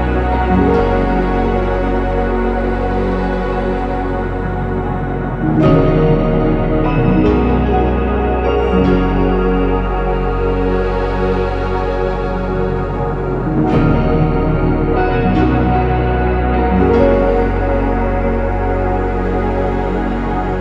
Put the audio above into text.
(no speech)